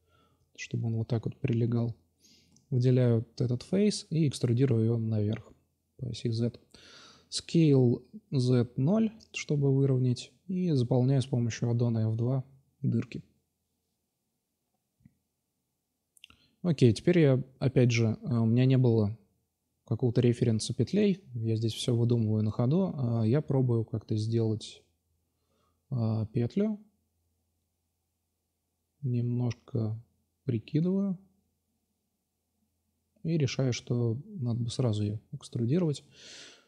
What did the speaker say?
чтобы он вот так вот прилегал. Выделяю этот фейс и экструдирую его наверх по оси Z. Scale Z0, чтобы выровнять. И заполняю с помощью аддона F2 дырки. Окей, теперь я, опять же, у меня не было какого-то референса петлей. Я здесь все выдумываю на ходу. Я пробую как-то сделать петлю. Немножко прикидываю. И решаю, что надо бы сразу ее экструдировать.